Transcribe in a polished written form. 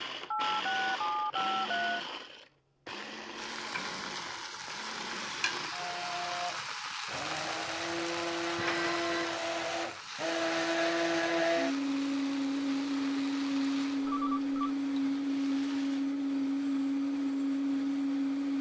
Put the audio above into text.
(no speech)